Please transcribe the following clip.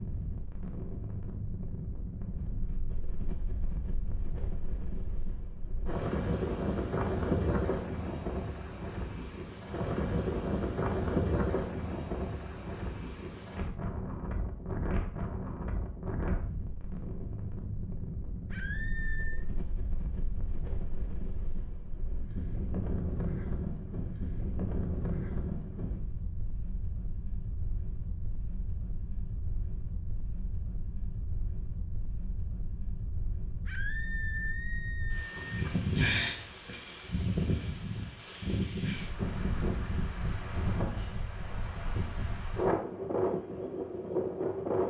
Nossa.